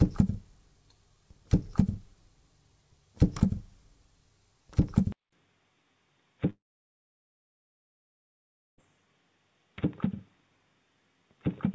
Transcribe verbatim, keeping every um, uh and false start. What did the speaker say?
(no speech)